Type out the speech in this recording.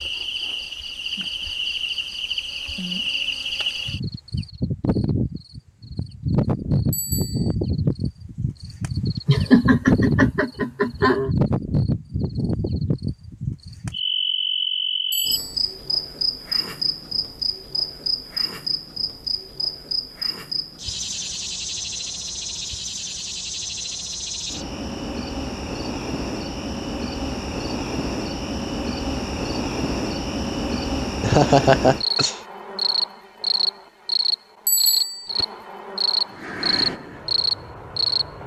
(no speech)